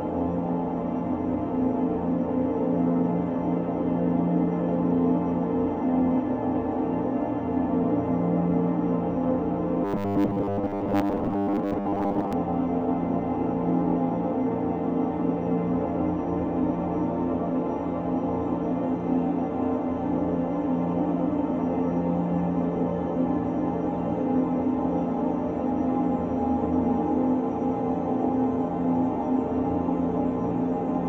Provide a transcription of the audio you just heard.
(no speech)